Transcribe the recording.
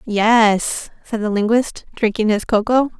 Yes, said the linguist, drinking his cocoa.